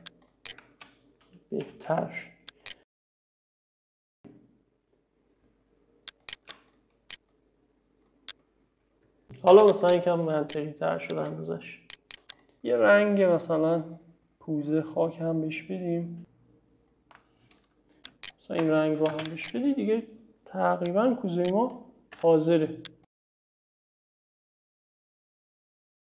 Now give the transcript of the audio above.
بهتر. حالا مثلا یکم منطقی تر شد اندازش. یه رنگ مثلا کوزه خاک هم بهش بدیم. مثلا این رنگ رو هم بهش بدیم دیگه تقریبا کوزه ما حاضره.